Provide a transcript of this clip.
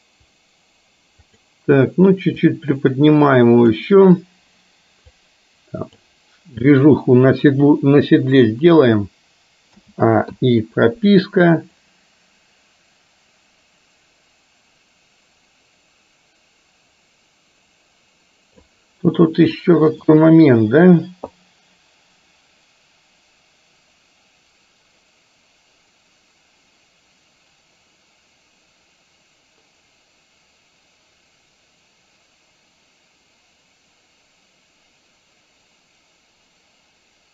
Так, ну чуть-чуть приподнимаем его еще. Так, движуху на седле сделаем. И прописка. Ну, тут еще какой момент, да?